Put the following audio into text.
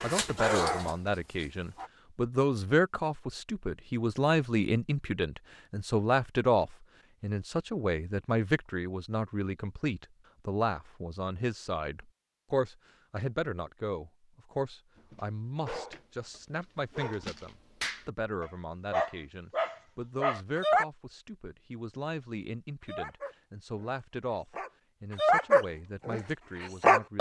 I got the better of him on that occasion, but though Zverkov was stupid, he was lively and impudent, and so laughed it off, and in such a way that my victory was not really complete. The laugh was on his side. Of course, I had better not go. Of course, I must just snap my fingers at them. The better of him on that occasion, but though Zverkov was stupid, he was lively and impudent, and so laughed it off, and in such a way that my victory was not really